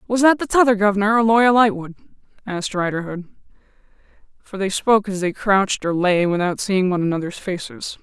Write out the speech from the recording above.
"Was that the t'other governor or Lawyer Lightwood?" asked Riderhood, for they spoke as they crouched or lay without seeing one another's faces.